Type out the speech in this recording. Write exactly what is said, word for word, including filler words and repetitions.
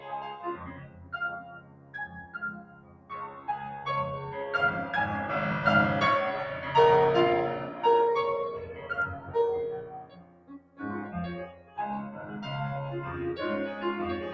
(no speech)